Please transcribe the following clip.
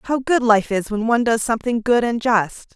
How good life is when one does something good and just.